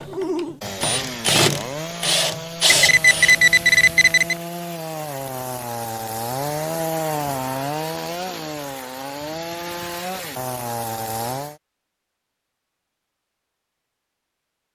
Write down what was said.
(no speech)